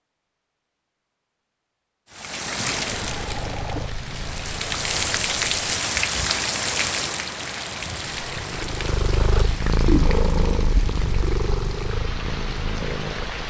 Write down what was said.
(no speech)